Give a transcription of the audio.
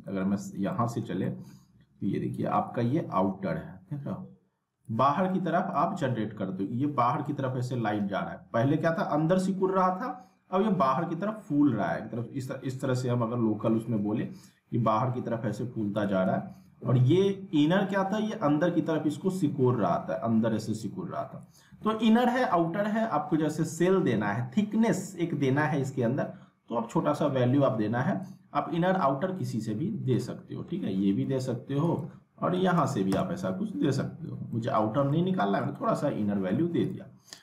अगर मैं यहां से चले तो ये देखिए आपका ये आउटर है, ठीक है, बाहर की तरफ आप जनरेट कर दो, ये बाहर की तरफ ऐसे लाइट जा रहा है। पहले क्या था, अंदर सिकुड़ रहा था, अब ये बाहर की तरफ फूल रहा है, तरफ इस तरह से हम अगर लोकल उसमें बोले कि बाहर की तरफ ऐसे फूलता जा रहा है। और ये इनर क्या था, ये अंदर की तरफ इसको सिकोड़ रहा था, अंदर ऐसे सिकुड़ रहा था। तो इनर है, आउटर है, आपको जैसे सेल देना है, थिकनेस एक देना है इसके अंदर, तो आप छोटा सा वैल्यू आप देना है। आप इनर आउटर किसी से भी दे सकते हो, ठीक है, ये भी दे सकते हो और यहां से भी आप ऐसा कुछ दे सकते हो। मुझे आउटर नहीं निकालना है, थोड़ा सा इनर वैल्यू दे दिया।